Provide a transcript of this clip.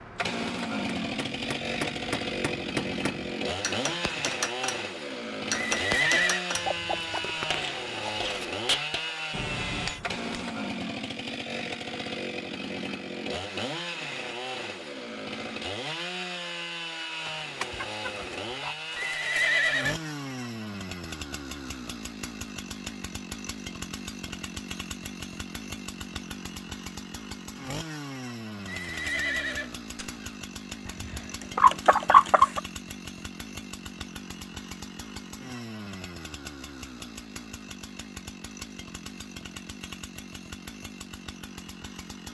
(no speech)